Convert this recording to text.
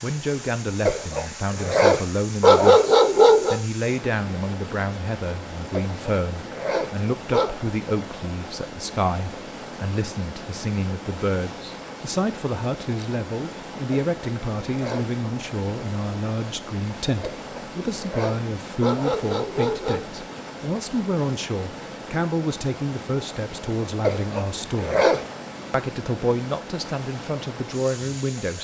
When Joe Gander left him and found himself alone in the woods, then he lay down among the brown heather and green fern, and looked up through the oak leaves at the sky, and listened to the singing of the birds. The site for the hut is level, and the erecting party is living on shore in our large green tent, with a supply of food for 8 days. Whilst we were on shore, Campbell was taking the first steps towards landing our store. Ragged Little Boy not to stand in front of the drawing-room window